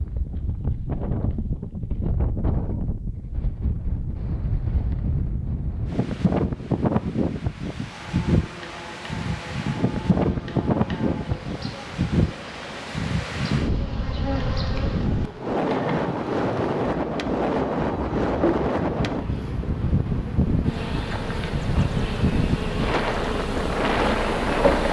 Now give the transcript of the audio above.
(no speech)